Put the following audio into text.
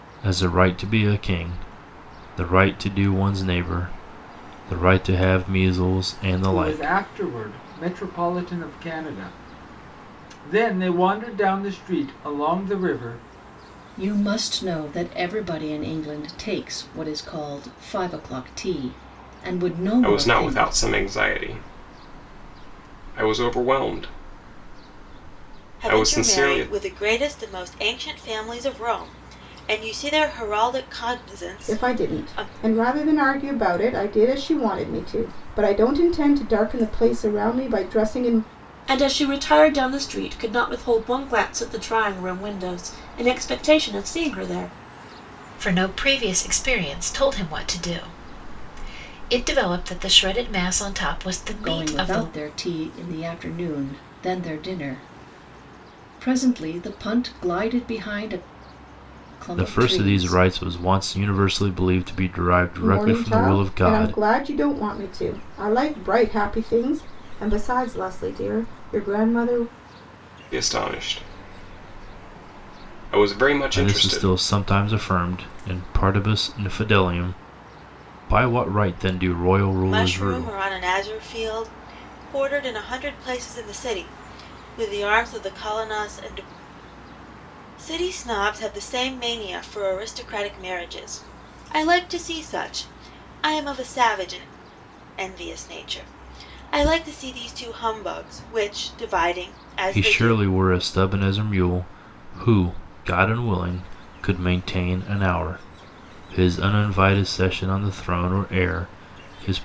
as the right to be a king, the right to do one's neighbor, the right to have measles, and the like. Who was afterward Metropolitan of Canada. Then they wandered down the street along the river. You must know that everybody in England takes what is called 5 o'clock tea, and would no more. I was not without some anxiety. I was overwhelmed. I was sincerely with the greatest and most ancient families of Rome, and you see their heraldic cognizance. If I didn't, and rather than argue about it, I did as she wanted me to. But I don't intend to darken the place around me by dressing in. And as she retired down the street, could not withhold one glance at the drawing-room windows, in expectation of seeing her there. For no previous experience told him what to do. It developed that the shredded mass on top was the meat of their tea in the afternoon, then their dinner. Presently the punt glided behind a clump of trees. The first of these rites was once universally believed to be derived directly from the will of God. And I'm glad you don't want me to. I like bright, happy things. And besides, Leslie, dear, your grandmother... Be astonished. I was very much interested. This is still sometimes affirmed in Partibus Infidelium. By what right then do royal rulers rule? Mushroom or on an azure field, quartered in 100 places in the city, with the arms of the Colonnas and... City snobs have the same mania for aristocratic marriages. I like to see such. I am of a savage and envious nature. I like to see these two humbugs, which, dividing, as he surely were as stubborn as a mule, who, God unwilling, could maintain an hour, his uninvited session on the throne or heir, his